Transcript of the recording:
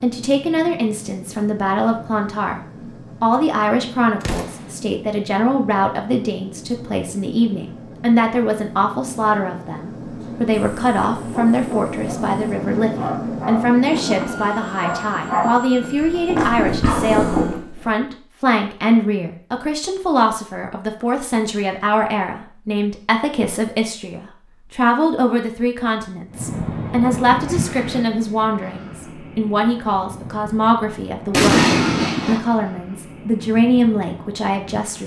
And to take another instance from the Battle of Clontarf, all the Irish chronicles state that a general rout of the Danes took place in the evening, and that there was an awful slaughter of them, for they were cut off from their fortress by the river Liffey, and from their ships by the high tide, while the infuriated Irish assailed them, front, flank, and rear. A Christian philosopher of the 4th century of our era, named Ethicus of Istria, traveled over the 3 continents, and has left a description of his wanderings in what he calls a cosmography of the world. The Colormans, the Geranium Lake, which I have just